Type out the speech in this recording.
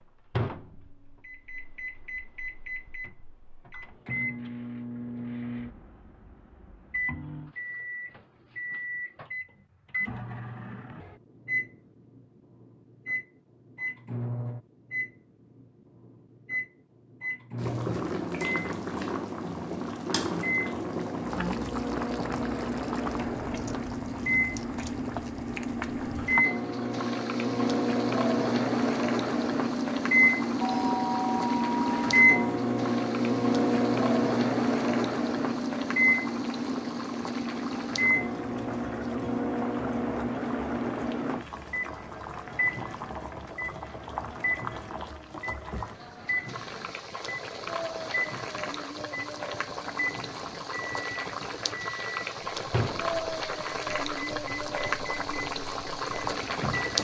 (no speech)